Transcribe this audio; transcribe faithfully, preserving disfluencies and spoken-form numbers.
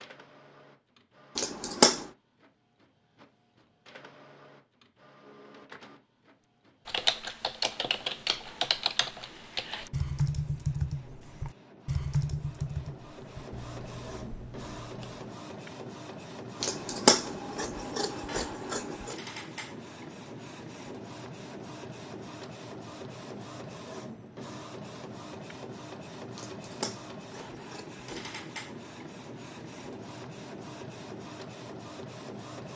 (no speech)